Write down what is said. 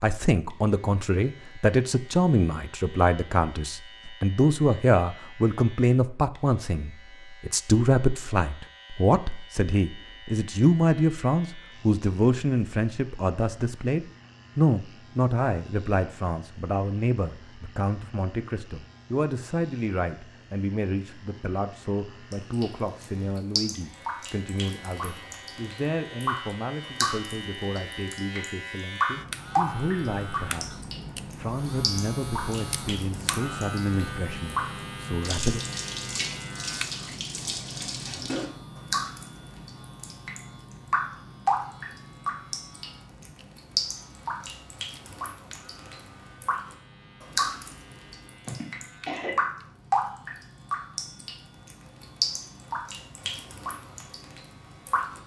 "I think, on the contrary, that it's a charming night," replied the Countess, "and those who are here will complain of but one thing. It's too rapid flight." "What?" said he. "Is it you, my dear Franz, whose devotion and friendship are thus displayed?" "No, not I," replied Franz, "but our neighbor, the Count of Monte Cristo." "You are decidedly right, and we may reach the Palazzo by 2 o'clock, Signor Luigi," continued Albert. "Is there any formality to fulfill before I take leave of His Excellency?" His whole life, perhaps, Franz had never before experienced so sudden an impression, so rapid.